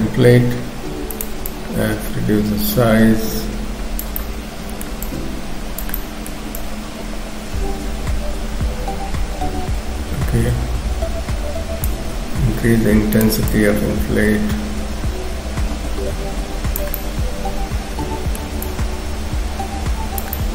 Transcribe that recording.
template, reduce the size, okay, increase the intensity of inflate,